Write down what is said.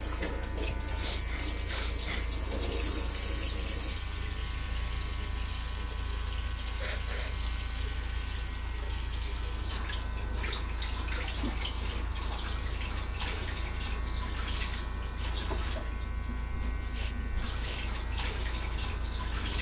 (no speech)